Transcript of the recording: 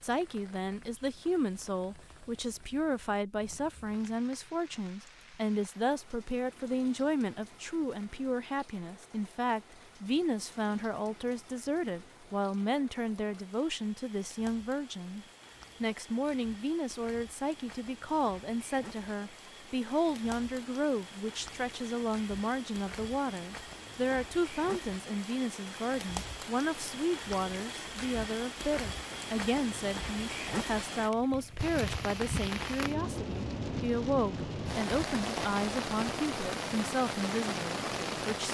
Psyche, then, is the human soul, which is purified by sufferings and misfortunes, and is thus prepared for the enjoyment of true and pure happiness. In fact, Venus found her altars deserted, while men turned their devotion to this young virgin. Next morning Venus ordered Psyche to be called, and said to her, "Behold yonder grove, which stretches along the margin of the water. There are 2 fountains in Venus's garden, one of sweet waters, the other of bitter." Again said he, "Hast thou almost perished by the same curiosity?" He awoke, and opened his eyes upon Cupid, himself invisible, which